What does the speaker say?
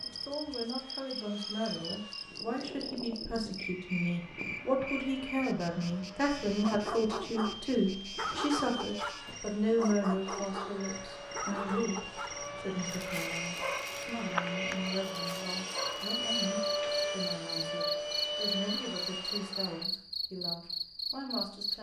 So when Naphtali becomes level, why should he be persecuting me? What would he care about me? Catherine had fortitude too. She suffered, but no murmur crossed her lips. "My lord," said Mr. Caroline, smiling in a reverent laugh. "No enemy," the man answered. "There's nobody but the 2 skulls," he laughed. "My master's